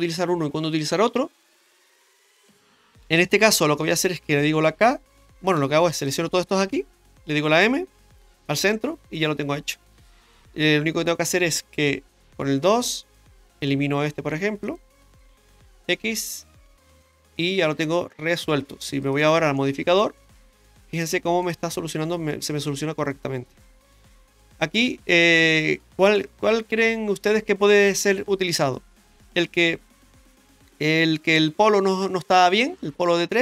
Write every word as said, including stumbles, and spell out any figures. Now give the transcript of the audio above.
utilizar uno y cuándo utilizar otro. En este caso lo que voy a hacer es que le digo la K. Bueno, lo que hago es selecciono todos estos aquí. Le digo la M al centro y ya lo tengo hecho. Eh, lo único que tengo que hacer es que con el dos elimino este, por ejemplo. X. Y ya lo tengo resuelto. Si me voy ahora al modificador, fíjense cómo me está solucionando, me, se me soluciona correctamente. Aquí, eh, ¿cuál, ¿cuál creen ustedes que puede ser utilizado? El que el, que el polo no, no está bien, el polo de tres.